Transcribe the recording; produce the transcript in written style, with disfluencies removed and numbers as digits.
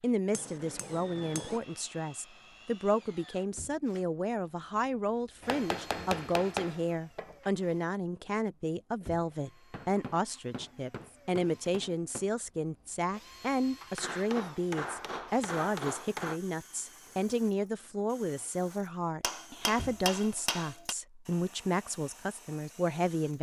In the midst of this growing and important stress, the broker became suddenly aware of a high-rolled fringe of golden hair under a nodding canopy of velvet, and ostrich tips, an imitation sealskin sack, and a string of beads as large as hickory nuts, ending near the floor with a silver heart, 6 stocks, in which Maxwell's customers were heavy in